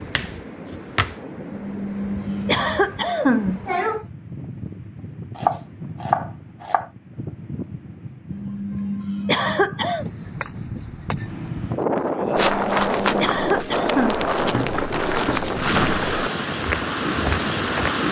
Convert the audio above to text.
(no speech)